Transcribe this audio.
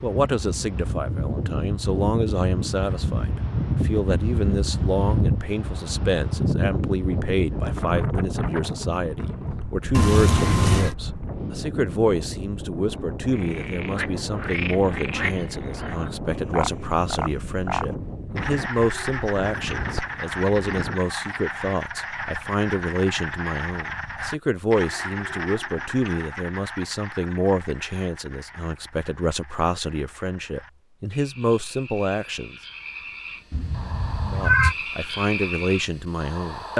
Well, what does it signify, Valentine, so long as I am satisfied? I feel that even this long and painful suspense is amply repaid by 5 minutes of your society, or 2 words from your lips. A secret voice seems to whisper to me that there must be something more than chance in this unexpected reciprocity of friendship. In his most simple actions, as well as in his most secret thoughts, I find a relation to my own. A secret voice seems to whisper to me that there must be something more than chance in this unexpected reciprocity of friendship. In his most simple actions, I find a relation to my own.